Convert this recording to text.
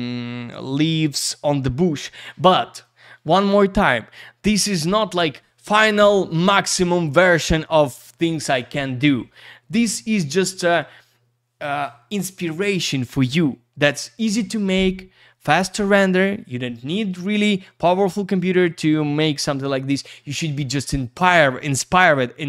leaves on the bush. But one more time, this is not like final maximum version of things I can do. This is just a inspiration for you. That's easy to make, fast to render. You don't need really powerful computer to make something like this. You should be just inspired